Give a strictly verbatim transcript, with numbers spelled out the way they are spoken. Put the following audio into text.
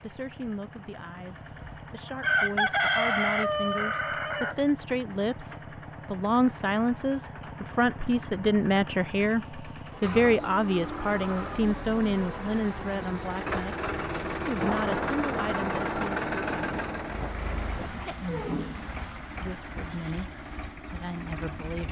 The searching look of the eyes, the sharp voice, the hard knotty fingers, the thin straight lips, the long silences, the front piece that didn't match her hair, the very obvious parting that seemed sewn in with linen thread on black net. There was not a single item that appealed to her. "Let me," whispered Minnie. But I never believed